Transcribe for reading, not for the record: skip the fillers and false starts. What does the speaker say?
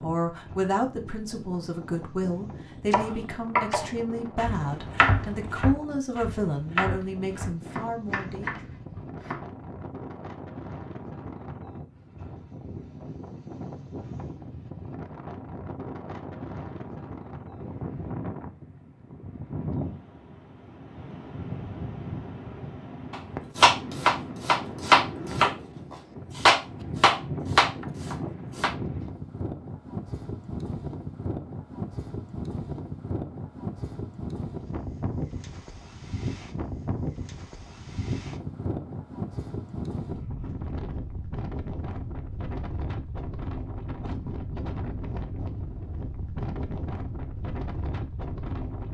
or without the principles of a good will, they may become extremely bad, and the coolness of a villain not only makes him far more dangerous.